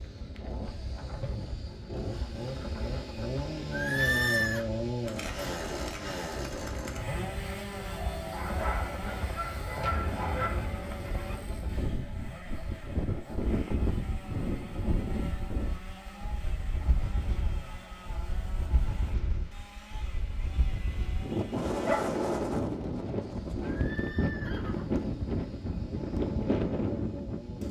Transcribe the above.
(no speech)